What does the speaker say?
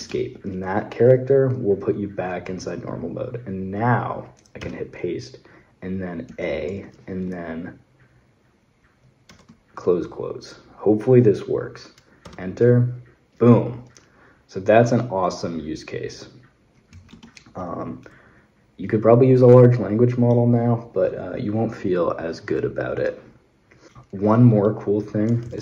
escape, and that character will put you back inside normal mode. And now I can hit paste and then A and then close quotes. Hopefully this works. Enter, boom. So that's an awesome use case. You could probably use a large language model now, but you won't feel as good about it. One more cool thing is